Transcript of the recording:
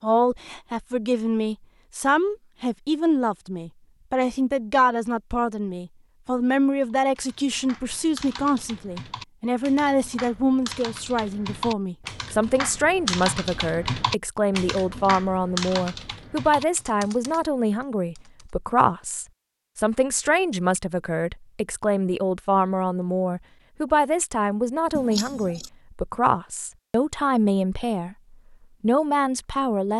All have forgiven me. Some have even loved me. But I think that God has not pardoned me, for the memory of that execution pursues me constantly, and every night I see that woman's ghost rising before me. Something strange must have occurred, exclaimed the old farmer on the moor, who by this time was not only hungry, but cross. Something strange must have occurred, exclaimed the old farmer on the moor, who by this time was not only hungry, but cross. No time may impair, no man's power let